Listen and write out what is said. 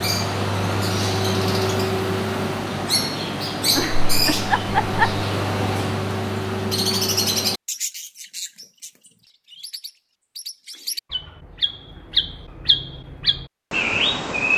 (no speech)